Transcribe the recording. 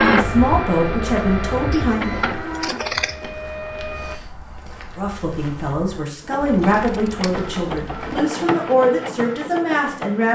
A small boat which had been towed behind rough-looking fellows were sculling rapidly toward the children. Loose from the oar that served as a mast and ran